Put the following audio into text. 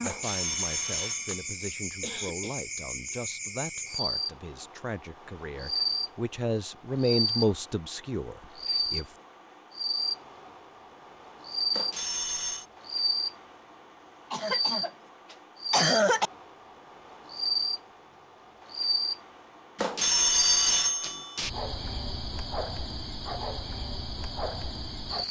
I find myself in a position to throw light on just that part of his tragic career which has remained most obscure, if